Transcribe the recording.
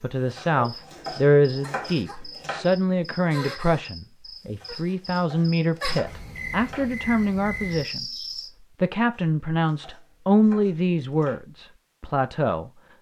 But to the south, there is a deep, suddenly occurring depression, a 3,000-meter pit. After determining our position, the captain pronounced only these words, "Plateau,"